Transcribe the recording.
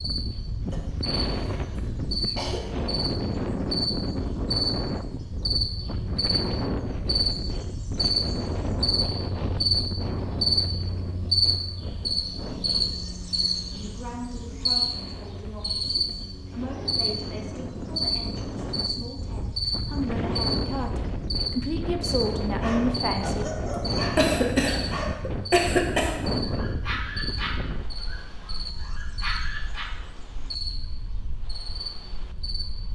Completely absorbed in their own fancy.